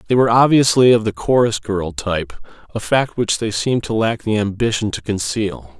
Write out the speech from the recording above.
They were obviously of the chorus girl type, a fact which they seemed to lack the ambition to conceal.